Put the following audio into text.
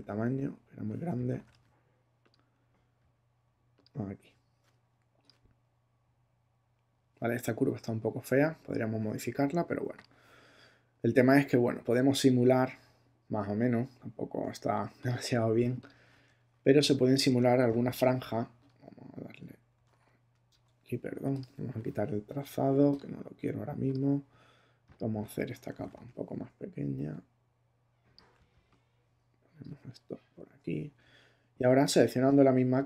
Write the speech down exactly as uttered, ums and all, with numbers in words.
el tamaño, era muy grande. Aquí. Vale, esta curva está un poco fea, podríamos modificarla, pero bueno. El tema es que, bueno, podemos simular, más o menos, tampoco está demasiado bien, pero se pueden simular alguna franja. Vamos a darle aquí, perdón, vamos a quitar el trazado, que no lo quiero ahora mismo. Vamos a hacer esta capa un poco más pequeña. Ponemos esto por aquí. Y ahora, seleccionando la misma